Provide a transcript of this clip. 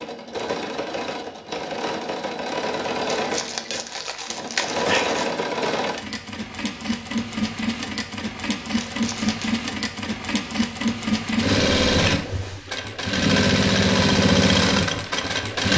(no speech)